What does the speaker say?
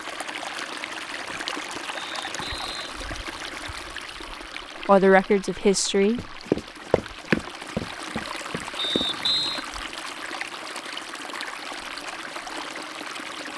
or the records of history,